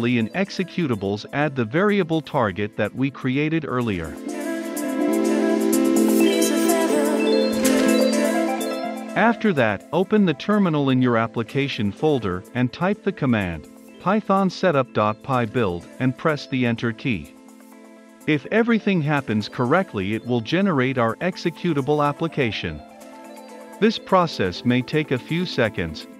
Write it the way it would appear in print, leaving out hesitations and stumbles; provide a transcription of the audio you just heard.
in executables add the variable target that we created earlier. After that, open the terminal in your application folder and type the command python setup.py build and press the enter key. If everything happens correctly, it will generate our executable application. This process may take a few seconds,